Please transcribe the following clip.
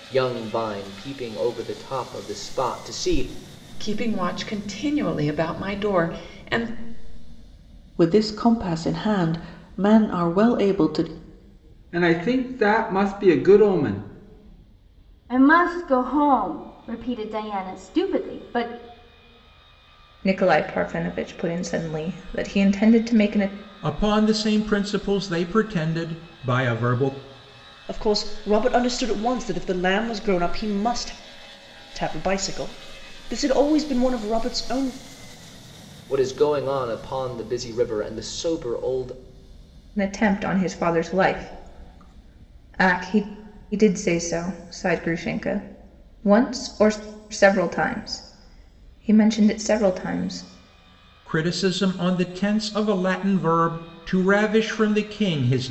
young vine peeping over the top of the spot to see, keeping watch continually about my door, and with this compass in hand, men are well able to. And I think that must be a good omen. I must go home, repeated Diana stupidly, but Nikolai Parfenovitch put in suddenly that he intended to make upon the same principles they pretended, by a verbal. Of course, Robert understood at once that if the lamb was grown up, he must have a bicycle. This had always been one of Robert's own. What is going on upon the busy river and the sober old. An attempt on his father's life. He did say so, sighed Grushenka. Once or several times. He mentioned it several times. Criticism on the tense of a Latin verb, to ravish from the king his